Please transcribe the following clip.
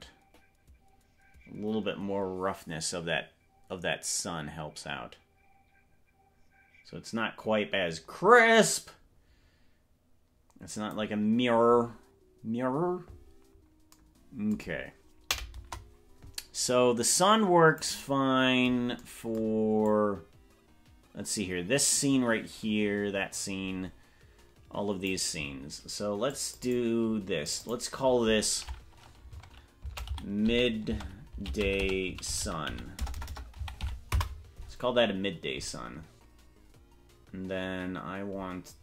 A little bit more roughness of that sun helps out. So it's not quite as crisp. It's not like a mirror. Okay. So the sun works fine for, let's see here, this scene right here, that scene, all of these scenes. So let's do this. Let's call this midday sun. Let's call that a midday sun. And then I want